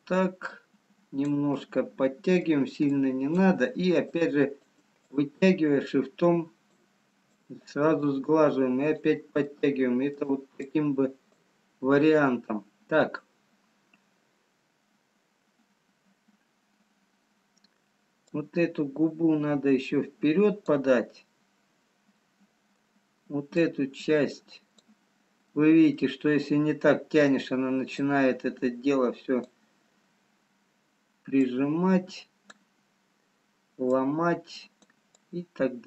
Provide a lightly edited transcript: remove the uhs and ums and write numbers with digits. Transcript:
так, немножко подтягиваем, сильно не надо. И опять же, вытягивая шифтом, сразу сглаживаем и опять подтягиваем. Это вот таким бы вариантом. Так. Вот эту губу надо еще вперед подать. Вот эту часть. Вы видите, что если не так тянешь, она начинает это дело все прижимать, ломать и так далее.